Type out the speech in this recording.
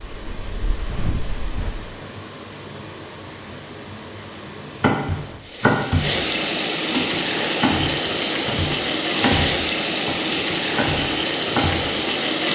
(no speech)